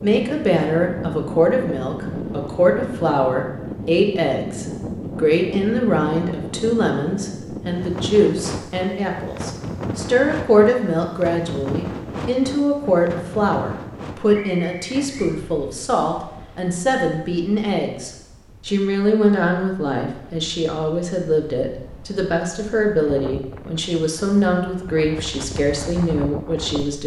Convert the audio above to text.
Make a batter of a quart of milk, a quart of flour, 8 eggs. Grate in the rind of 2 lemons and the juice and apples. Stir a quart of milk gradually into a quart of flour. Put in a teaspoonful of salt and 7 beaten eggs. She merely went on with life as she always had lived it, to the best of her ability, when she was so numbed with grief she scarcely knew what she was doing.